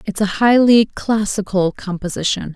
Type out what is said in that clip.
It's a highly classical composition.